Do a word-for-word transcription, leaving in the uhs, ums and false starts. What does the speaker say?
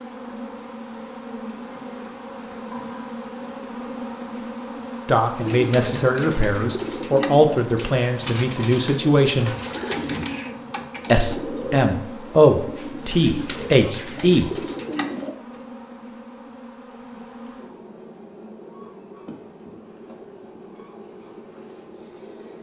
dock and made necessary repairs or altered their plans to meet the new situation. S M O T H E.